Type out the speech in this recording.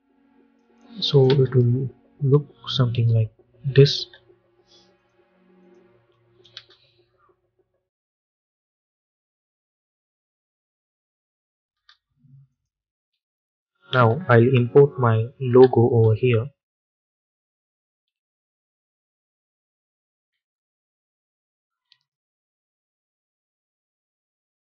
So it will look something like this. Now I'll import my logo over here.